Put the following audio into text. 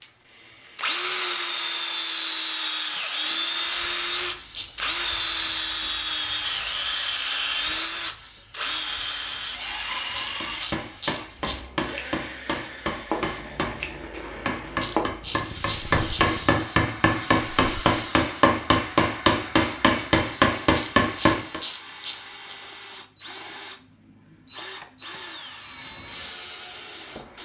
(no speech)